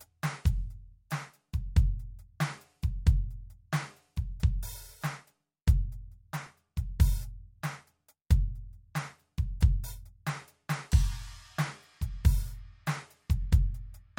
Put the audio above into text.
(no speech)